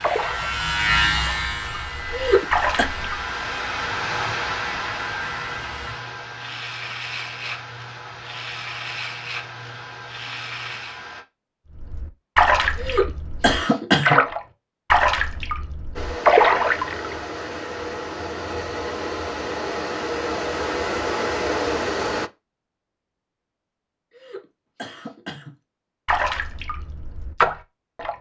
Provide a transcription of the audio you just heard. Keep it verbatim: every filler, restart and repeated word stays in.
(no speech)